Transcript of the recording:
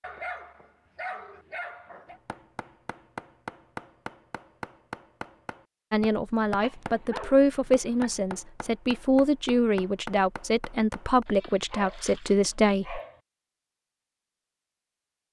Of my life, but the proof of his innocence, set before the jury which doubts it and the public which doubts it to this day.